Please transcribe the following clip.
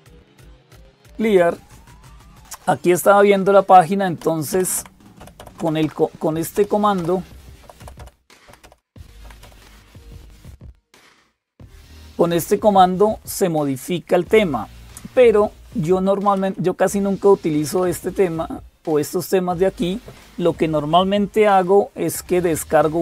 Clear. Aquí estaba viendo la página, entonces con este comando, se modifica el tema, pero yo casi nunca utilizo este tema o estos temas de aquí. Lo que normalmente hago es que descargo